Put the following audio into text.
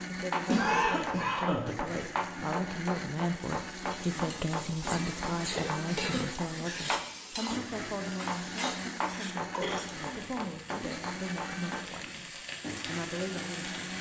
because if I just wait for more demand for it. He said dancing is undisguised as an art form, so I wasn't. Sometimes I fall more naturally, sometimes they just for me it's the more committed one, and I believe I would have been.